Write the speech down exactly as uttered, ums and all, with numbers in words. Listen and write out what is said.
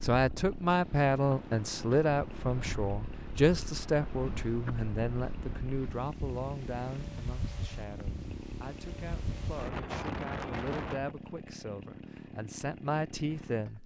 So I took my paddle and slid out from shore, just a step or two, and then let the canoe drop along down amongst the shadows. I took out the plug and shook out a little dab of quicksilver, and set my teeth in.